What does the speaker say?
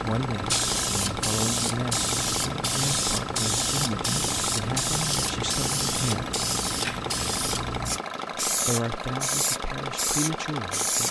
One day, in the following year, after it happened that she started to panic. There are thousands who perish prematurely